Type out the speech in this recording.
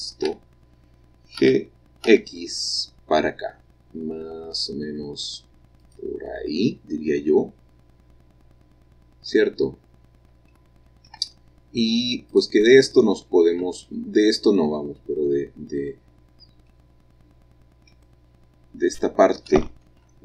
esto, Gx para acá, más o menos por ahí, diría yo, ¿cierto? Y pues que de esto nos podemos, de esto no vamos, pero de esta parte